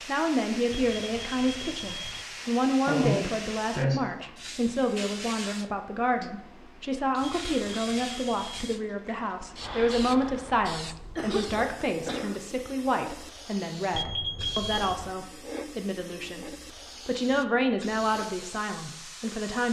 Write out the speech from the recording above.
Now and then he appeared at Aunt Connie's kitchen, and one warm day toward the last of March, when Sylvia was wandering about the garden, she saw Uncle Peter going up the walk to the rear of the house. There was a moment of silence, and his dark face turned a sickly white, and then red. "Of that also," admitted Lucian. "But you know Vrain is now out of the asylum, and for the time